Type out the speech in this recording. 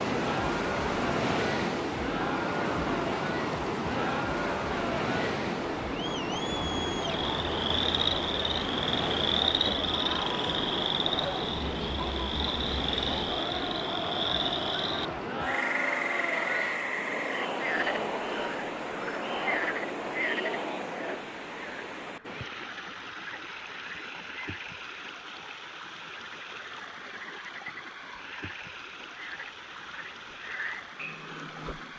(no speech)